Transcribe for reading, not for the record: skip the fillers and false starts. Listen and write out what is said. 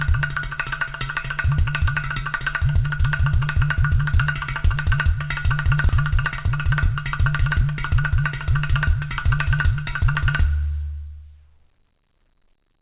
(no speech)